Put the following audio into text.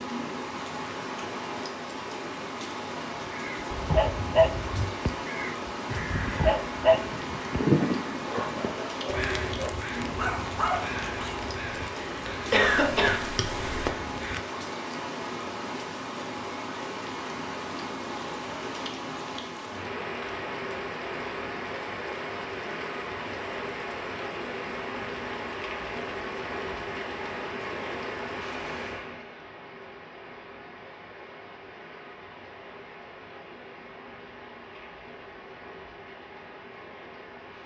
(no speech)